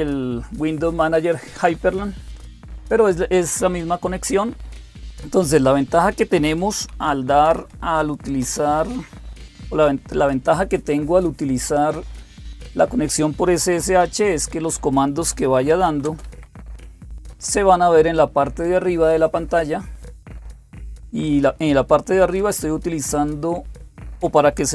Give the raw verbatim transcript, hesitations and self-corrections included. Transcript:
el Windows Manager Hyperland, pero es, es la misma conexión. Entonces la ventaja que tenemos al dar, al utilizar, o la, la ventaja que tengo al utilizar la conexión por S S H es que los comandos que vaya dando se van a ver en la parte de arriba de la pantalla, y la, en la parte de arriba estoy utilizando, o para que se